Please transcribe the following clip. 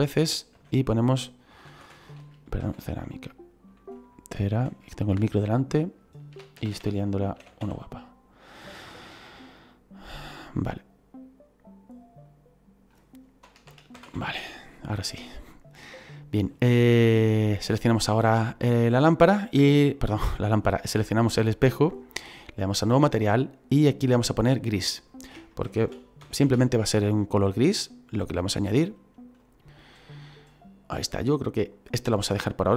veces y ponemos, perdón, cerámica. Tengo el micro delante y estoy liándola una guapa. Vale. Vale, ahora sí. Bien, seleccionamos ahora la lámpara y, perdón, la lámpara, seleccionamos el espejo, le damos a nuevo material y aquí le vamos a poner gris, porque simplemente va a ser un color gris lo que le vamos a añadir. Ahí está, yo creo que este lo vamos a dejar por ahora.